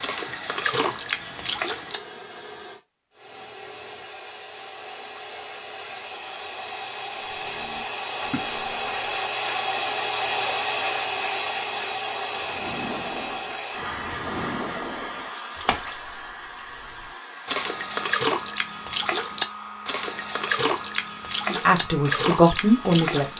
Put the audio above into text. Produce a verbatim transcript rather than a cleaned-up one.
Afterwards forgotten or neglected.